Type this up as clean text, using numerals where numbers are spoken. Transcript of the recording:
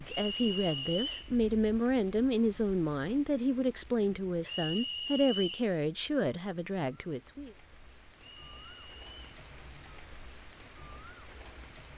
as he read this, made a memorandum in his own mind that he would explain to his son that every carriage should have a drag to its wheels.